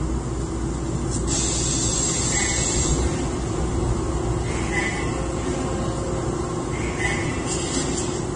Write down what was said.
(no speech)